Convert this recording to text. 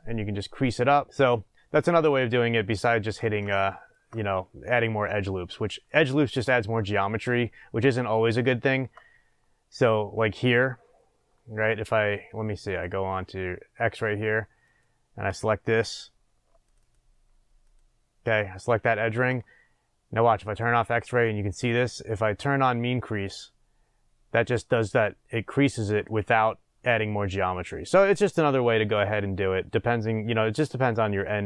and you can just crease it up. So that's another way of doing it besides just hitting, you know, adding more edge loops, which edge loops just adds more geometry, which isn't always a good thing. So like here, right, if I, let me see, I go on to X right here and I select this. Okay, I select that edge ring. Now watch, if I turn off X-ray, and you can see this, if I turn on mean crease, that just does that, it creases it without adding more geometry. So it's just another way to go ahead and do it, depending, you know, it just depends on your end